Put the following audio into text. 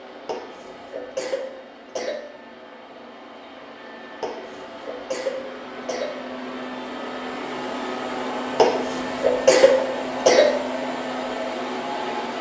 (no speech)